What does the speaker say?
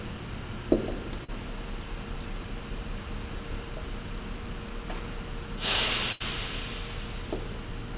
(no speech)